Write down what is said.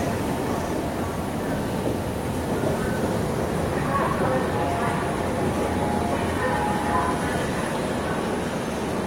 (no speech)